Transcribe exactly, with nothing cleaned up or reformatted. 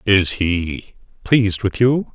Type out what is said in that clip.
Is he pleased with you?